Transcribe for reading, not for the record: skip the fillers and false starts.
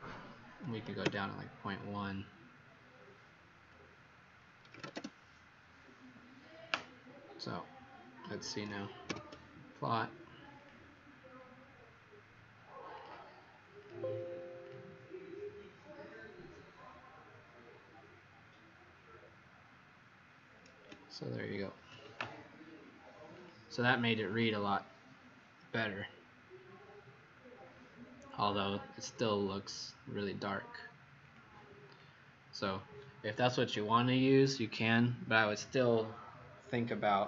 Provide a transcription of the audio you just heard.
We could go down to like 0.1. So let's see now. Plot. So there you go. So that made it read a lot better, although it still looks really dark. So if that's what you want to use, you can, but I would still think about